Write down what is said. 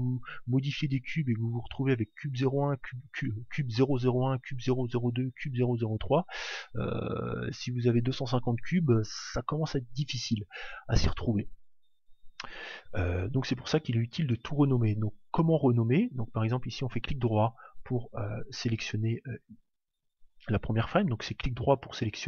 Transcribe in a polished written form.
vous modifiez des cubes et que vous vous retrouvez avec cube 01, cube 001, cube 002, cube 003, si vous avez 250 cubes, ça commence à être difficile à s'y retrouver. Donc c'est pour ça qu'il est utile de tout renommer. Donc comment renommer? Donc par exemple ici on fait clic droit pour sélectionner la première frame, donc c'est clic droit pour sélectionner